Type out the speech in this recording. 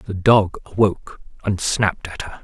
The dog awoke and snapped at her.